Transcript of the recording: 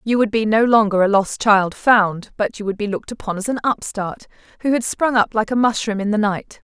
You would be no longer a lost child found, but you would be looked upon as an upstart, who had sprung up like a mushroom in the night.